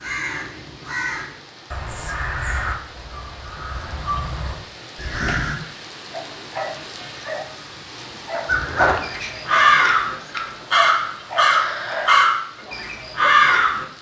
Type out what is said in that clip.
(no speech)